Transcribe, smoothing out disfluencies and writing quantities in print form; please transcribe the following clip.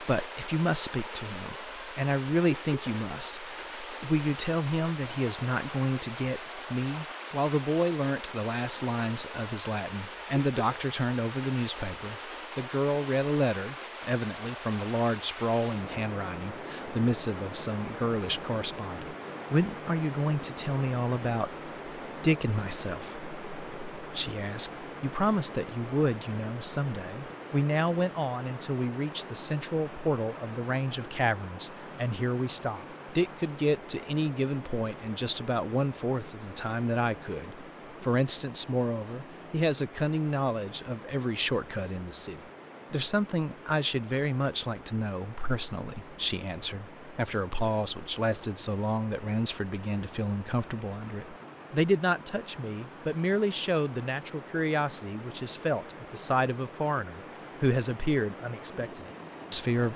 But if you must speak to him, and I really think you must, will you tell him that he is not going to get me?" While the boy learnt the last lines of his Latin, and the doctor turned over the newspaper, the girl read a letter, evidently from the large sprawling handwriting, the missive of some girlish correspondent. "When are you going to tell me all about Dick and myself?" she asked. "You promised that you would, you know, some day." We now went on until we reached the central portal of the range of caverns, and here we stopped. Dick could get to any given point in just about 1/4 of the time that I could. For instance, moreover, he has a cunning knowledge of every shortcut in the city. "There's something I should very much like to know, personally," she answered, after a pause which lasted so long that Ransford began to feel uncomfortable under it. They did not touch me, but merely showed the natural curiosity which is felt at the sight of a foreigner who has appeared unexpectedly. The sphere of